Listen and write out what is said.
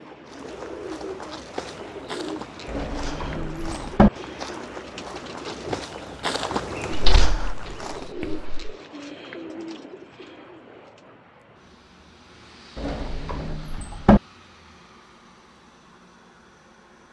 (no speech)